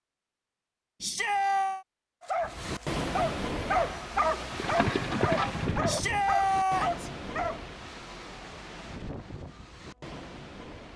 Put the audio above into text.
Shit!